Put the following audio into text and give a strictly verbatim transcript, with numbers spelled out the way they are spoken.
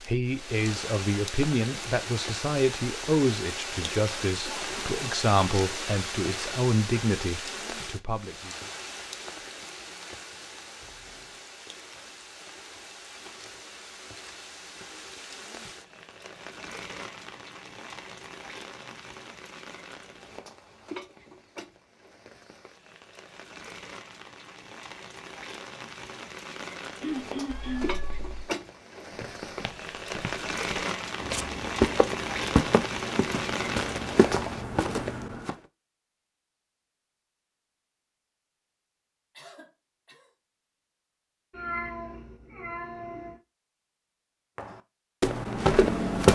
He is of the opinion that the society owes it to justice, to example, and to its own dignity, to public use.